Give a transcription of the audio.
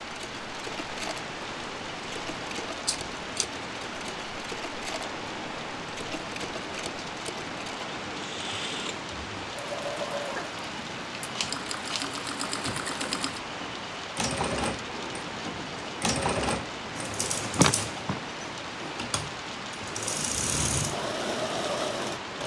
(no speech)